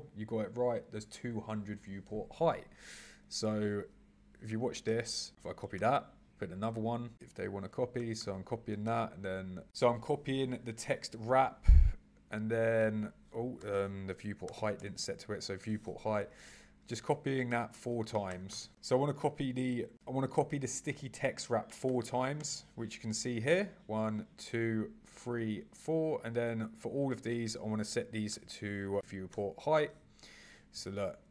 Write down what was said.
You got it right. There's 200 viewport height. So if you watch this, if I copy that, put another one if they want to copy. So I'm copying that, and then so I'm copying the text wrap, and then the viewport height didn't set to it. So viewport height, just copying that 4 times. So I want to copy the sticky text wrap 4 times, which you can see here. 1, 2, 3, 4, and then for all of these, I want to set these to viewport height. So look,